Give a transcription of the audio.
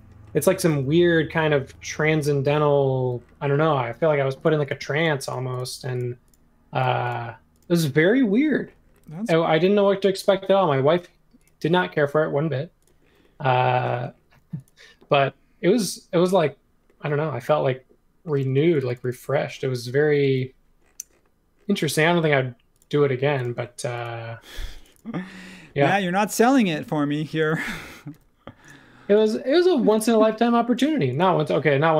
It's like some weird kind of transcendental, I don't know, I feel like I was put in like a trance almost, and it was very weird. I didn't know what to expect at all. My wife did not care for it one bit. But it was like, I don't know, I felt like renewed, like refreshed. It was very interesting. I don't think I'd do it again, but yeah, you're not selling it for me here. It was a once in a lifetime opportunity. Not once